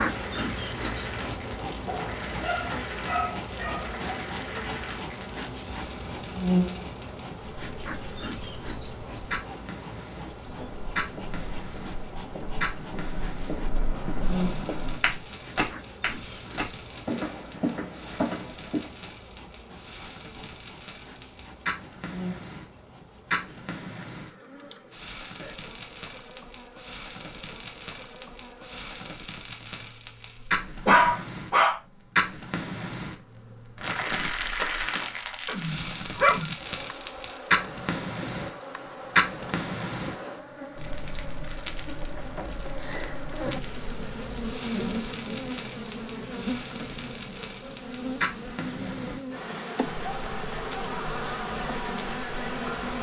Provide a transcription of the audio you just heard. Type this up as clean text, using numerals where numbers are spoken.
(no speech)